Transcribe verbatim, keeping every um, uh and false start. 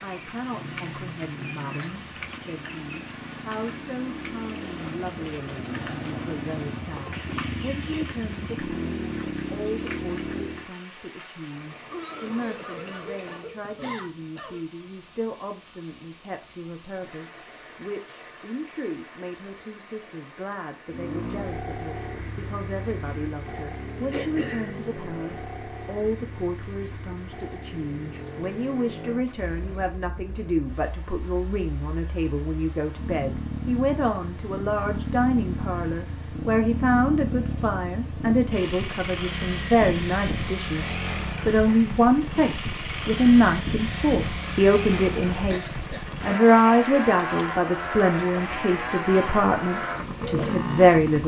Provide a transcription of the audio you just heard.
I cannot comprehend, madam, said he, how so charming and lovely a lady can be so very sad. Then she returned to the palace. All the courtiers danced at the tune. The merchant in vain tried to lead Miss Beauty, who still obstinately kept to her purpose, which, in truth, made her two sisters glad, but they were jealous of her, because everybody loved her. When she returned to the palace, all the court were astonished at the change. When you wish to return, you have nothing to do but to put your ring on a table when you go to bed. He went on to a large dining parlour, where he found a good fire and a table covered with some very nice dishes, but only one plate with a knife and fork. He opened it in haste, and her eyes were dazzled by the splendour and taste of the apartment, which had very little